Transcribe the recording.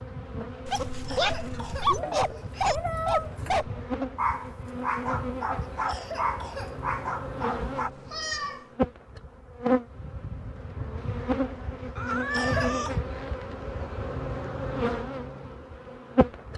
(no speech)